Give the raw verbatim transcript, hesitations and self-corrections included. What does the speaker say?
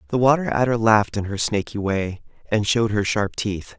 The water adder laughed in her snaky way and showed her sharp teeth.